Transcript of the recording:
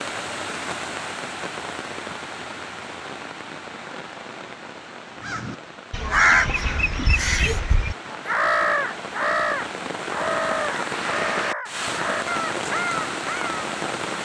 (no speech)